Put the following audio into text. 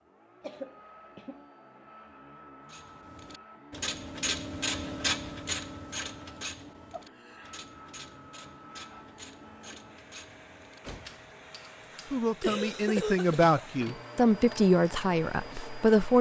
Who will tell me anything about you? Some 50 yards higher up, but the